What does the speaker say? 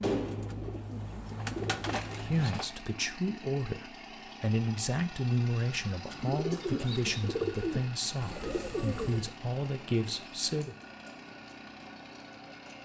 Adherence to the true order and an exact enumeration of all the conditions of the thing sought includes all that gives Siddhi.